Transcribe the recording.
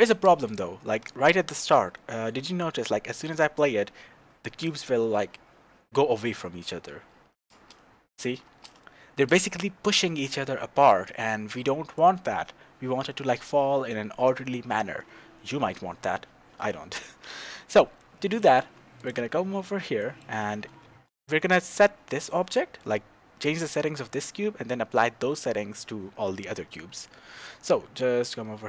is a problem though. Like right at the start, did you notice like as soon as I play it, the cubes will like go away from each other? See? They're basically pushing each other apart, and we don't want that. We want it to like fall in an orderly manner. You might want that. I don't. So to do that, we're gonna come over here and we're gonna set this object, like change the settings of this cube and then apply those settings to all the other cubes. So just come over